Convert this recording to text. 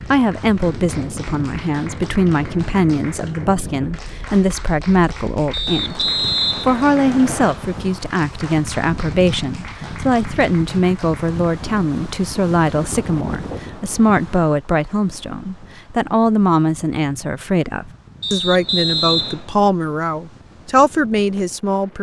I have ample business upon my hands between my companions of the buskin and this pragmatical old ant, for Harleigh himself refused to act against her approbation, till I threatened to make over Lord Townley to Sir Lydell Sycamore, a smart beau at Brighthelmstone, that all the mammas and aunts are afraid of. This is writing about the Palmer row. Telford made his small